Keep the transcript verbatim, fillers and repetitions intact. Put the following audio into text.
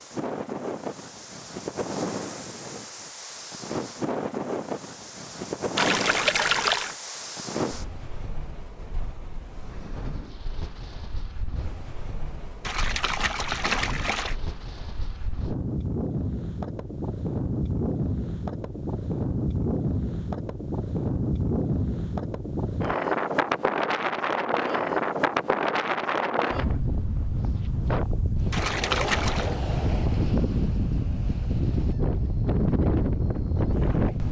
(no speech)